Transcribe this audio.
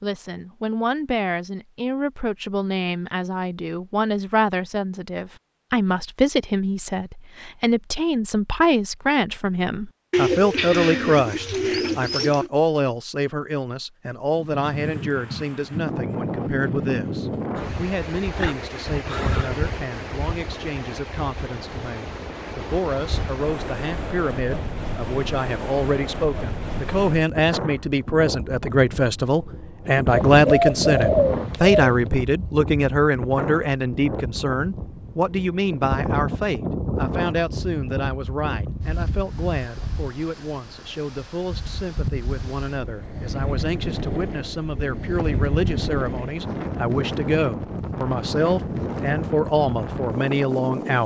Listen, when one bears an irreproachable name, as I do, one is rather sensitive. I must visit him, he said, and obtain some pious grant from him. I felt utterly crushed. I forgot all else save her illness, and all that I had endured seemed as nothing when compared with this. We had many things to say to one another, and long exchanges of confidence to make. Before us arose the half-pyramid, of which I have already spoken. The Kohen asked me to be present at the great festival, and I gladly consented. Fate, I repeated, looking at her in wonder and in deep concern. What do you mean by our fate? I found out soon that I was right, and I felt glad, for you at once showed the fullest sympathy with one another. As I was anxious to witness some of their purely religious ceremonies, I wished to go, for myself and for Alma for many a long hour.